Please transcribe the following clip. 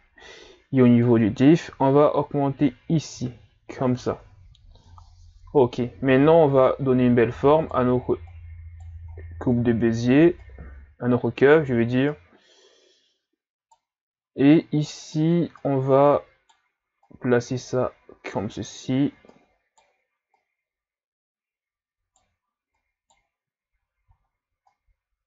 Et au niveau du diff, on va augmenter ici, comme ça. Ok, maintenant on va donner une belle forme à nos coupes de Bézier, à nos curves, je veux dire. Et ici, on va placer ça comme ceci.